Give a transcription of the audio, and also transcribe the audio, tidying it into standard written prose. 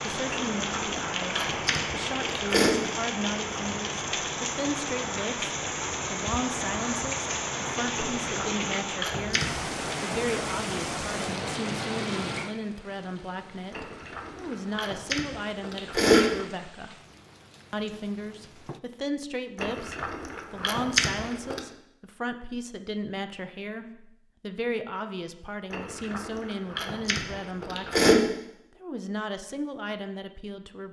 The searching look of the eyes, the sharp gaze, the hard knotted fingers, the thin straight lips, the long silences, the front piece that didn't match her hair, the very obvious parting that seemed sewn in linen thread on black net. There was not a single item that occurred to Rebecca. Knotty fingers, the thin straight lips, the long silences, the front piece that didn't match her hair, the very obvious parting that seemed sewn in with linen thread on black net. There was not a single item that appealed to her